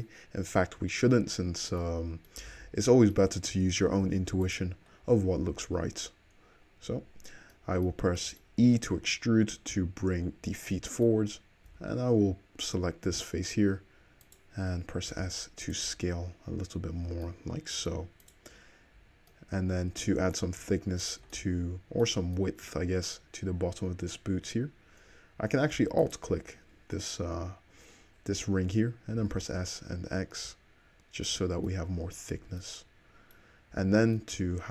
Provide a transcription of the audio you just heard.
In fact, we shouldn't, since it's always better to use your own intuition of what looks right. So I will press E to extrude to bring the feet forwards, and I will select this face here and press S to scale a little bit more, like so. And then to add some thickness to, or some width, I guess, to the bottom of this boot here, I can actually alt-click this this ring here, and then press S and X, just so that we have more thickness. And then to